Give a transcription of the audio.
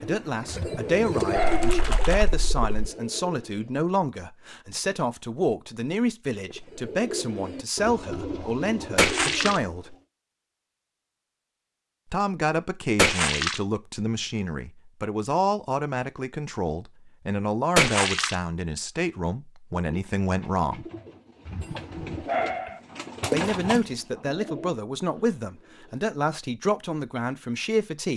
And at last a day arrived when she could bear the silence and solitude no longer, and set off to walk to the nearest village to beg someone to sell her or lend her a child. Tom got up occasionally to look to the machinery, but it was all automatically controlled, and an alarm bell would sound in his stateroom when anything went wrong. They never noticed that their little brother was not with them, and at last he dropped on the ground from sheer fatigue